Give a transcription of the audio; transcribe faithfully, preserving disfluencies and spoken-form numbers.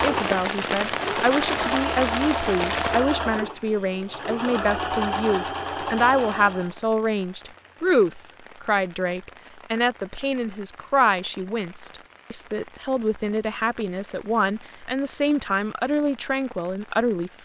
"Isabel," he said, "I wish it to be as you please. I wish matters to be arranged as may best please you, and I will have them so arranged." "Ruth!" cried Drake, and at the pain in his cry she winced. That held within it a happiness at one and the same time utterly tranquil and utterly